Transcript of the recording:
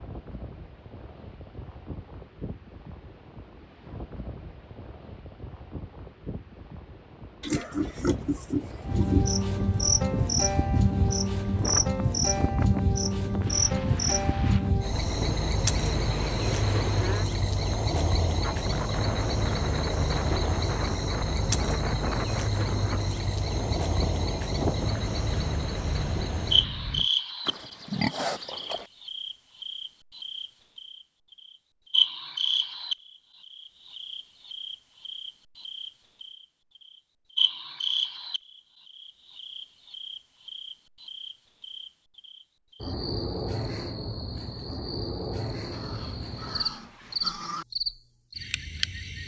(no speech)